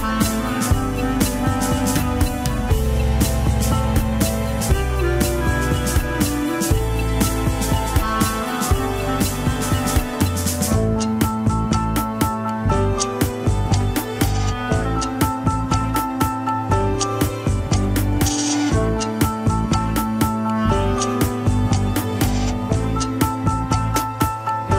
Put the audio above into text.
(no speech)